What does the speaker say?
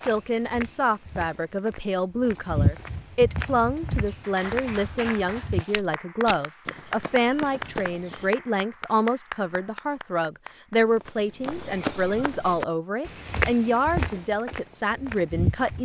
silken and soft fabric of a pale blue color. It clung to the slender, lissom young figure like a glove. A fan-like train of great length almost covered the hearthrug. There were plaitings and frillings all over it, and yards of delicate satin ribbon cut